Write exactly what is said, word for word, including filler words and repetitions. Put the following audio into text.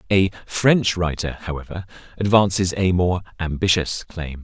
A French writer, however, advances a more ambitious claim.